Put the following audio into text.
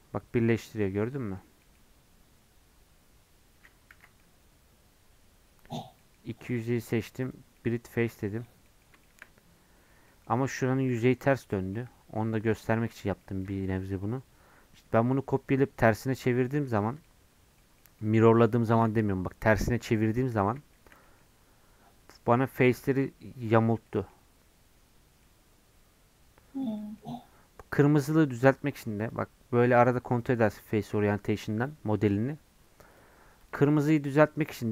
Bak birleştiriyor, gördün mü? 200'ü seçtim. Brit face dedim. Ama şuranın yüzeyi ters döndü. Onu da göstermek için yaptım bir nebze bunu. İşte ben bunu kopyalayıp tersine çevirdiğim zaman, mirrorladığım zaman demiyorum. Bak tersine çevirdiğim zaman bana face'leri yamulttu. Kırmızılığı düzeltmek için de bak böyle arada kontrol edersin face orientation'dan modelini. Kırmızıyı düzeltmek için